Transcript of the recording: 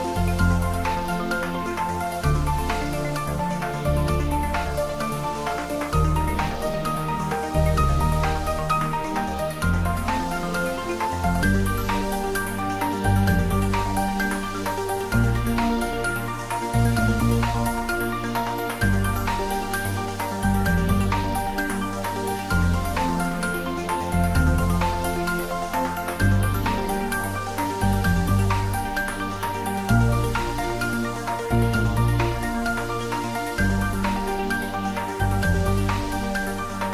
(no speech)